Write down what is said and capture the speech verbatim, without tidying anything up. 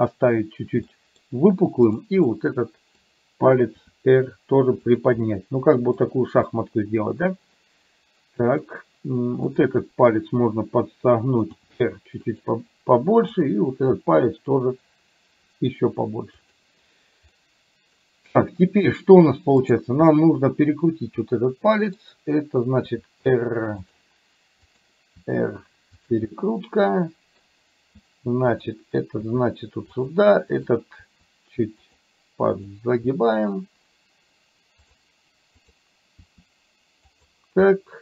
оставить чуть-чуть выпуклым. И вот этот палец R тоже приподнять. Ну, как бы вот такую шахматку сделать, да? Так, вот этот палец можно подсогнуть R чуть-чуть побольше. И вот этот палец тоже еще побольше. Так, теперь что у нас получается? Нам нужно перекрутить вот этот палец. Это значит R, R перекрутка. Значит, этот значит вот сюда. Этот чуть подзагибаем. Так.